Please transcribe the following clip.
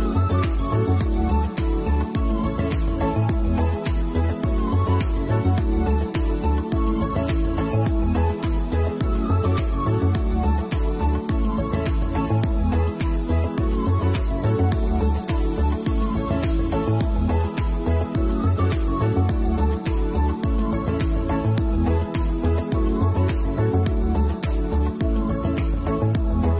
(no speech)